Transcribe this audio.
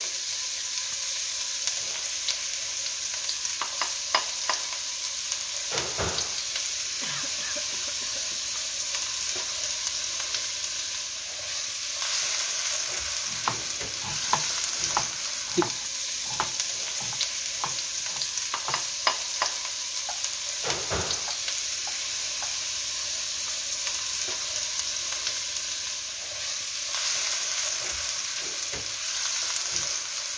(no speech)